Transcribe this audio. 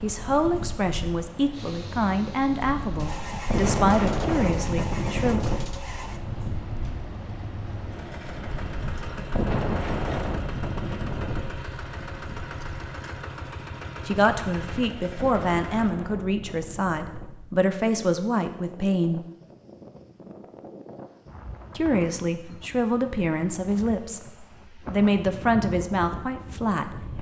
His whole expression was equally kind and affable, despite a curiously shrill She got to her feet before Van Emmon could reach her side, but her face was white with pain. Curiously shriveled appearance of his lips. They made the front of his mouth quite flat,